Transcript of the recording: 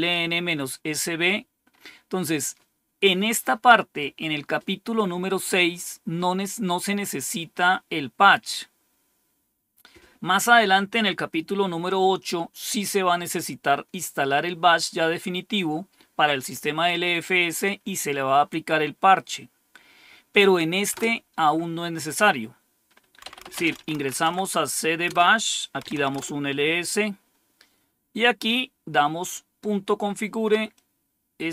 LN menos SB. Entonces, en esta parte, en el capítulo número 6, no se necesita el patch. Más adelante, en el capítulo número 8, sí se va a necesitar instalar el batch ya definitivo para el sistema LFS y se le va a aplicar el parche. Pero en este aún no es necesario. Es decir, ingresamos a cd bash, aquí damos un ls y aquí damos .configure